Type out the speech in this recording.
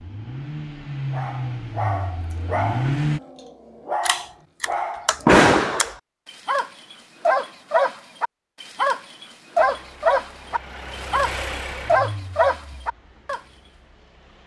(no speech)